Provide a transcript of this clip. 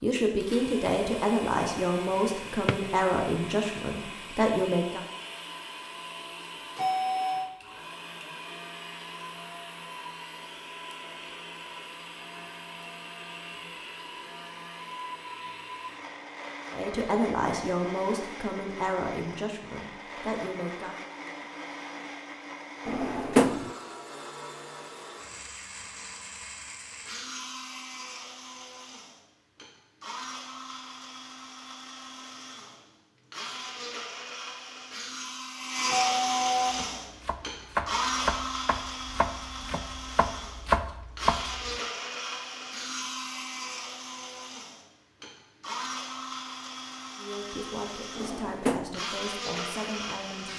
You should begin today to analyze your most common error in judgment that you make up. To analyze your most common error in judgment that you make up. This time as the first and second elements